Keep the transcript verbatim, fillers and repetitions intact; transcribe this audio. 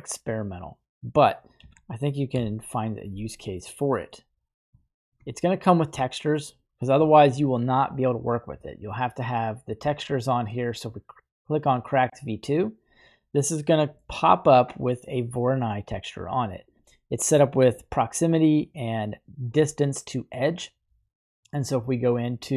experimental, but I think you can find a use case for it. It's going to come with textures, because otherwise you will not be able to work with it. You'll have to have the textures on here. So if we click on Cracked V two, this is going to pop up with a Voronoi texture on it. It's set up with proximity and distance to edge. And so if we go into